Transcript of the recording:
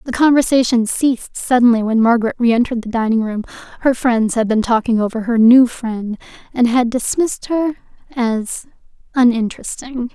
The conversation ceased suddenly when Margaret re-entered the dining room. Her friends had been talking over her new friend and had dismissed her as uninteresting.